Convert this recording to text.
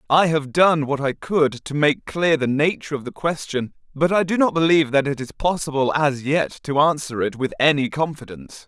I have done what I could to make clear the nature of the question, but I do not believe that it is possible as yet to answer it with any confidence.